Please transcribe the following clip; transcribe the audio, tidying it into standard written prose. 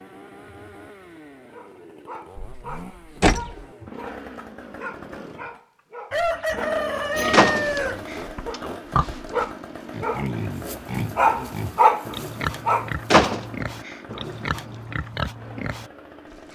(no speech)